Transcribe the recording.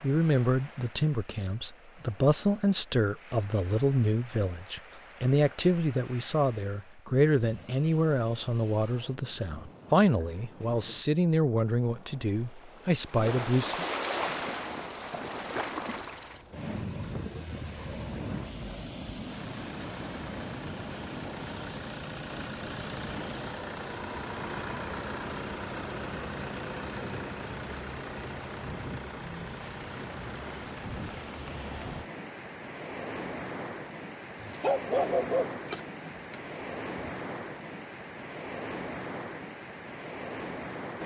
He remembered the timber camps, the bustle and stir of the little new village, and the activity that we saw there greater than anywhere else on the waters of the Sound. Finally, while sitting there wondering what to do, I spied a blue